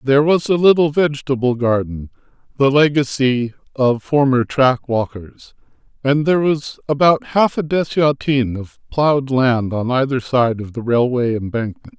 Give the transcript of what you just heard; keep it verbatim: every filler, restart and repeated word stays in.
There was a little vegetable garden, the legacy of former track walkers, and there was about half a desiatin of plowed land on either side of the railway embankment.